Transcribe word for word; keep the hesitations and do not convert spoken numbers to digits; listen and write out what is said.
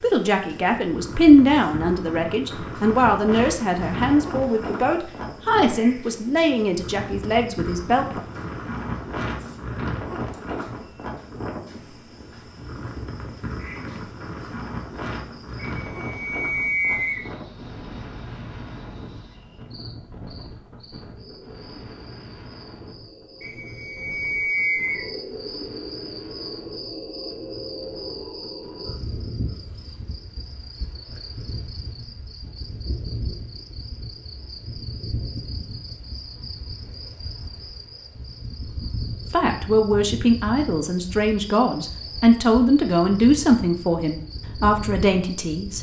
Little Jacky Gaffin was pinned down under the wreckage, and while the nurse had her hands full with the boat, Hyacinth was laying into Jacky's legs with his belt. Fact were worshipping idols and strange gods, and told them to go and do something for him. After a dainty tea, Sir